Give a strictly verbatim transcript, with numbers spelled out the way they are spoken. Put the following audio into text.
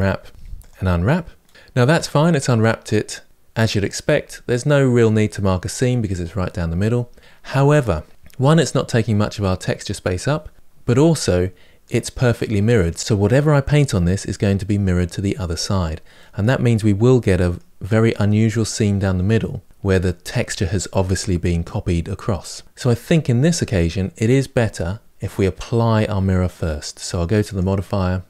wrap and unwrap. Now that's fine, it's unwrapped it as you'd expect. There's no real need to mark a seam because it's right down the middle. However, one, it's not taking much of our texture space up, but also it's perfectly mirrored. So whatever I paint on this is going to be mirrored to the other side. And that means we will get a very unusual seam down the middle where the texture has obviously been copied across. So I think in this occasion, it is better if we apply our mirror first. So I'll go to the modifier,